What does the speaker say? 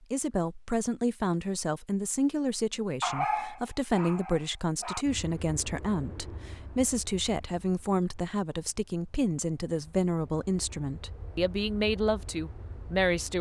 Isabel presently found herself in the singular situation of defending the British Constitution against her aunt, Mrs. Touchett having formed the habit of sticking pins into this venerable instrument. Being made love to, Mary Stuart